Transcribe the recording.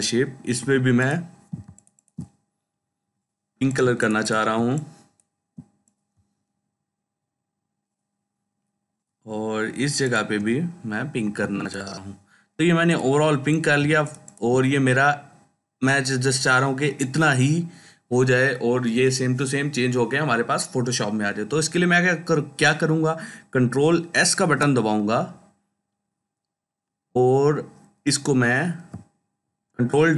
Shape, इसमें भी मैं पिंक कलर करना चाह रहा हूं और इस जगह पे भी मैं पिंक करना चाह रहा हूं। तो ये मैंने ओवरऑल पिंक कर लिया और ये मेरा मैं जस्ट चाह रहा हूं कि इतना ही हो जाए और ये सेम टू सेम चेंज होके हमारे पास फोटोशॉप में आ जाए। तो इसके लिए मैं क्या करूँगा, कंट्रोल S का बटन दबाऊंगा और इसको मैं कंट्रोल